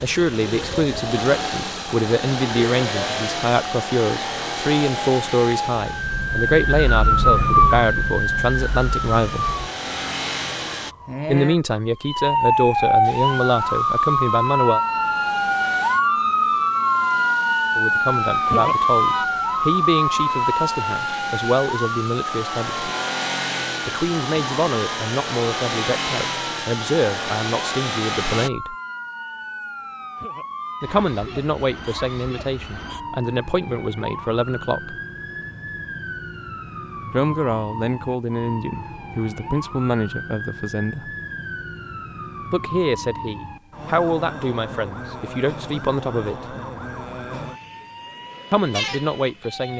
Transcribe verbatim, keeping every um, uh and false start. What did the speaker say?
Assuredly, the exquisite of the Directory would have envied the arrangement of these kayak coiffures, three and four stories high, and the great Leonard himself would have bowed before his transatlantic rival. In the meantime, Yaquita, her daughter, and the young mulatto, accompanied by Manuel, were with the commandant about the tolls, he being chief of the custom house, as well as of the military establishment. The Queen's maids of honour are not more cleverly decked out, and observe I am not stingy with the pomade. The commandant did not wait for a second invitation, and an appointment was made for eleven o'clock. Joam Garral then called in an Indian, who was the principal manager of the fazenda. "Look here," said he, "how will that do, my friends, if you don't sleep on the top of it?" The commandant did not wait for a second